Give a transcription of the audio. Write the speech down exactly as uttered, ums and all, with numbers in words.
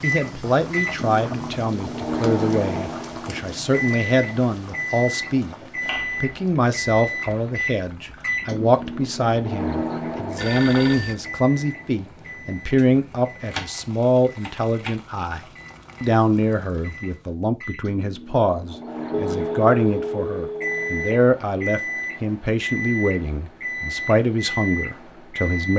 He had politely tried to tell me to clear the way, which I certainly had done with all speed. Picking myself out of the hedge, I walked beside him, examining his clumsy feet and peering up at his small, intelligent eye. Down near her, with the lump between his paws, as if guarding it for her, and there I left him patiently waiting, in spite of his hunger, till his